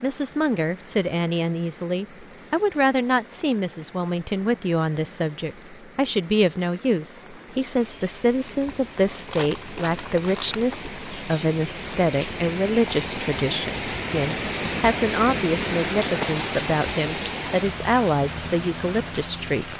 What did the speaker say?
"Mrs. Munger," said Annie uneasily, "I would rather not see Mrs. Wilmington with you on this subject. I should be of no use." "He says the citizens of this State lack the richness of an aesthetic and religious tradition, and has an obvious magnificence about him that is allied to the eucalyptus tree.